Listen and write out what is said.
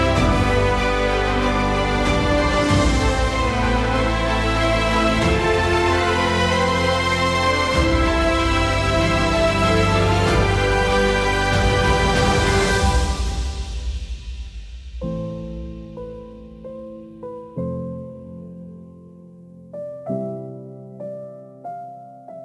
(no speech)